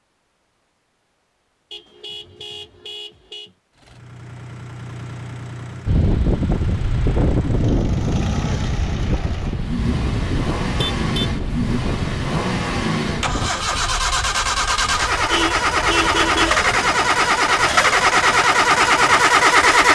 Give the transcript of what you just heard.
(no speech)